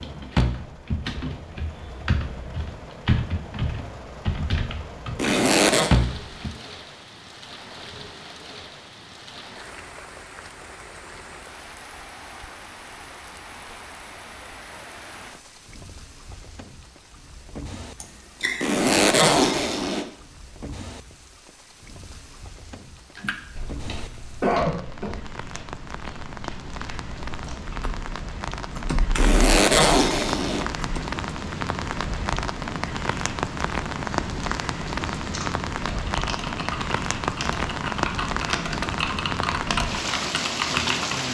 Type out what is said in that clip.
(no speech)